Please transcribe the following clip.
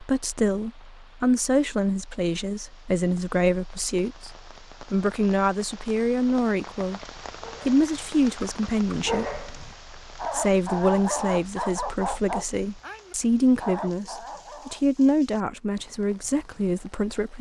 but still unsocial in his pleasures as in his graver pursuits, and brooking neither superior nor equal, he admitted few to his companionship, save the willing slaves of his profligacy, exceeding cleverness, that he had no doubt matters were exactly as the prince represented.